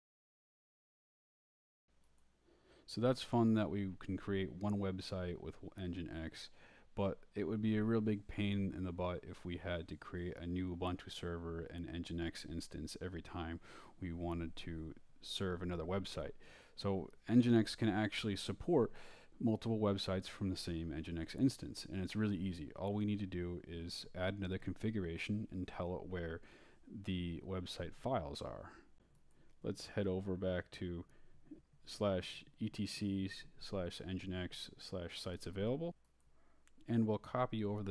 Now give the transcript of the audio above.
So that's fun that we can create one website with Nginx, but it would be a real big pain in the butt if we had to create a new Ubuntu server and Nginx instance every time we wanted to serve another website. So Nginx can actually support multiple websites from the same Nginx instance, and it's really easy. All we need to do is add another configuration and tell it where the website files are. Let's head over back to /etc/nginx/sites available, and we'll copy over the